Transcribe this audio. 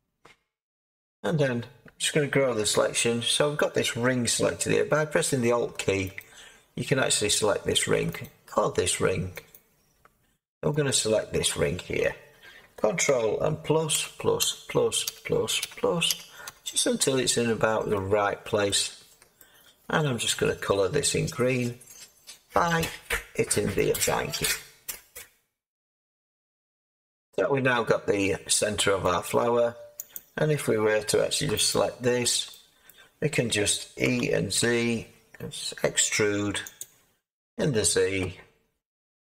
And then I'm just going to grow the selection. So I've got this ring selected here. By pressing the Alt key, you can actually select this ring. Call this ring. I'm going to select this ring here. Control and plus, plus, plus, plus, plus, just until it's in about the right place. And I'm just going to colour this in green by hitting the assign key. So we've now got the centre of our flower. And if we were to actually just select this, we can just E and Z, extrude in the Z,